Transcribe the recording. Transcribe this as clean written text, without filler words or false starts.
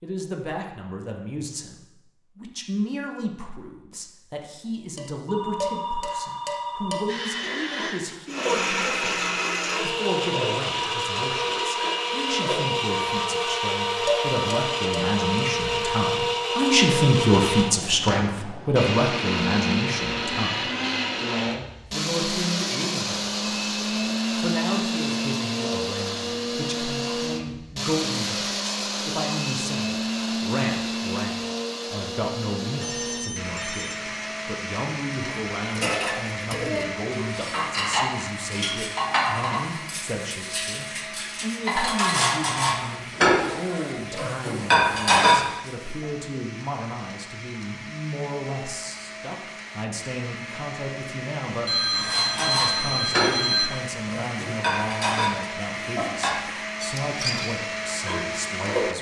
It is the back number that amuses him, which merely proves that he is a deliberative person who weighs even his human before giving way to his emotions. I should think your feats of strength would have left your imagination untied. I should think your feats of strength would have left your imagination untied. Well, the North Wind is for now he is giving you a ring which can claim golden birds. If I only say, ram, I've got no meaning to the North Wind, but young beautiful ram and nothing but golden ducats as soon as you say it. Said Shakespeare. And the opinions you old time would appear to modern eyes to be more or less stuck. I'd stay in contact with you now, but I must promise to give you points on the mountain of long and about pages, so I can't wait to say this life is